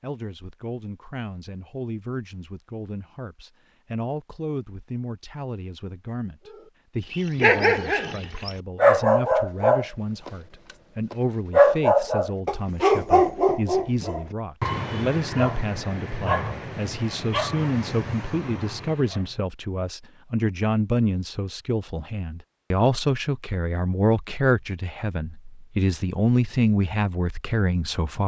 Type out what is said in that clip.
elders with golden crowns, and holy virgins with golden harps, and all clothed with immortality as with a garment. The hearing of elders, cried Pliable, is enough to ravish one's heart. An overly faith, says old Thomas Shepard, is easily wrought. But let us now pass on to Pliable, as he so soon and so completely discovers himself to us under John Bunyan's so skilful hand. We also shall carry our moral character to heaven. It is the only thing we have worth carrying so far.